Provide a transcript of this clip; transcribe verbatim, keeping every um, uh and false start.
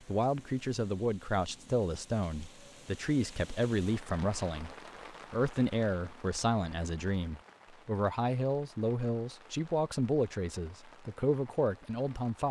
The wild creatures of the wood crouched still as stone. The trees kept every leaf from rustling. Earth and air were silent as a dream. Over high hills, low hills, sheep walks and bullock traces, the Cove of Cork and Old Tom Fox